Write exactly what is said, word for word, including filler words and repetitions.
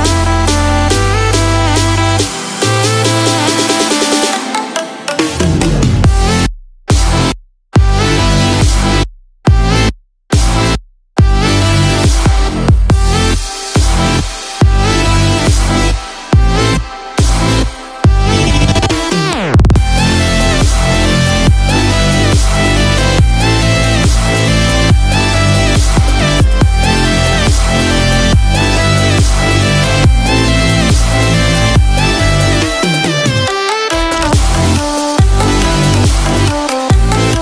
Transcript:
(no speech)